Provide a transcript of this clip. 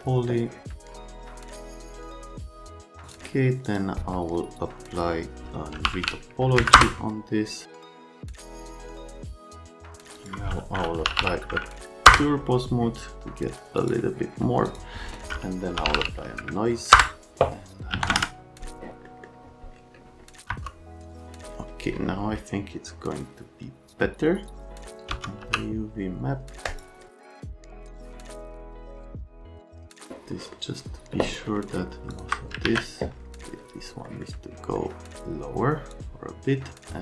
poly. Okay, then I will apply a topology on this. Now I will apply a turbo smooth to get a little bit more, and then I will apply a noise. Okay, now I think it's going to be better. The UV map. This just to be sure that also this one needs to go lower for a bit.